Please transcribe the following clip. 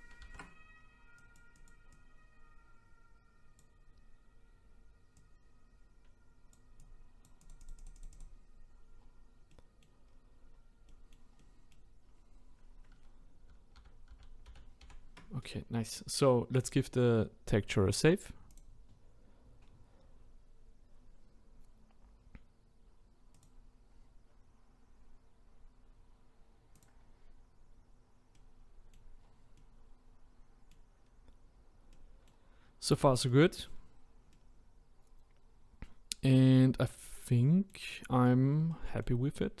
Okay, nice. So let's give the texture a save. So far so good. And I think I'm happy with it.